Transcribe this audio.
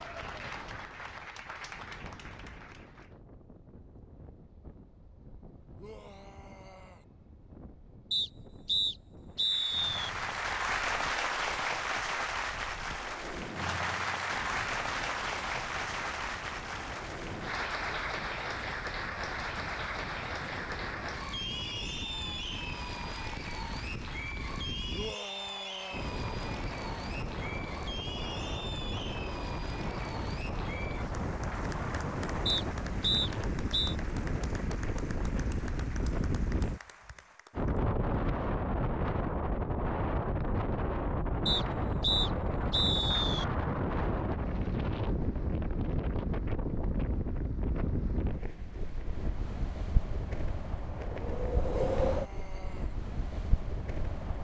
(no speech)